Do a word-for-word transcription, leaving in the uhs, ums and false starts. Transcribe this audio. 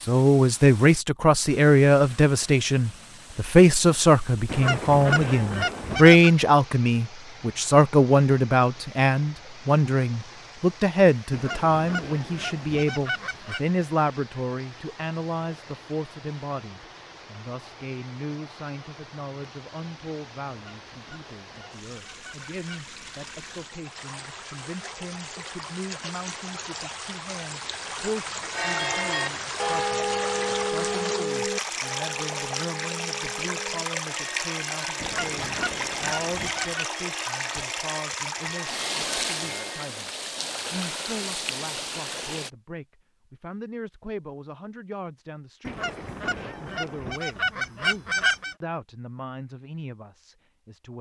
So, as they raced across the area of devastation, the face of Sarka became calm again. Strange alchemy, which Sarka wondered about, and, wondering, looked ahead to the time when he should be able, within his laboratory, to analyze the force it embodied, and thus gain new scientific knowledge of untold value to people of the earth. Again, that exaltation convinced him he could move mountains with his two hands close to the being of Sarka. Remembering the murmuring of the blue column as it came out of the grave, all this devastation had been caused in almost absolute silence. When we stole up the last block toward the break, we found the nearest Quabo was a hundred yards down the street. And further away, no doubt in the minds of any of us as to